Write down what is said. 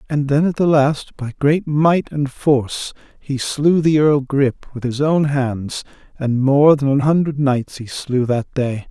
And then at the last, by great might and force, he slew the Earl Grip with his own hands, and more than 100 knights he slew that day.